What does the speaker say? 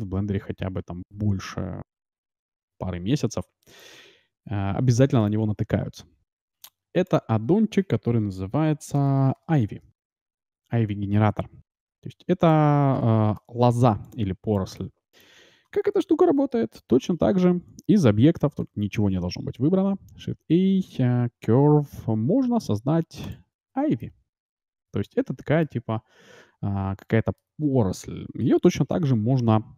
в блендере хотя бы там больше пары месяцев, обязательно на него натыкаются. Это аддончик, который называется Ivy. Ivy-генератор. То есть это лоза или поросль. Как эта штука работает? Точно так же из объектов, тут ничего не должно быть выбрано. Shift-A, Curve, можно создать Ivy. То есть это такая типа какая-то поросль. Ее точно так же можно